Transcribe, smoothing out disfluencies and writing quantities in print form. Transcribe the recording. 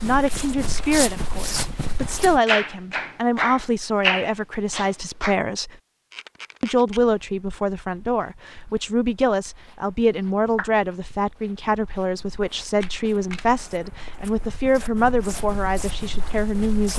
Not a kindred spirit, of course, but still I like him, and I'm awfully sorry I ever criticized his prayers. A huge old willow tree before the front door, which Ruby Gillis, albeit in mortal dread of the fat green caterpillars with which said tree was infested, and with the fear of her mother before her eyes if she should tear her new museum